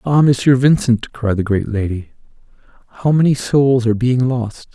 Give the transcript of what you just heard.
"Ah, Monsieur Vincent," cried the great lady, "how many souls are being lost!